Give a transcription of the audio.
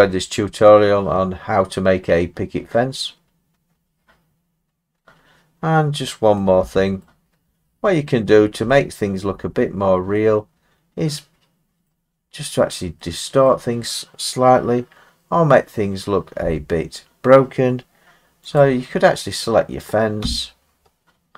This tutorial on how to make a picket fence. And just one more thing, what you can do to make things look a bit more real is just to actually distort things slightly or make things look a bit broken. So you could actually select your fence